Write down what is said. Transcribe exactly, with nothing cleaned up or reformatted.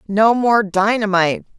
No more dynamite.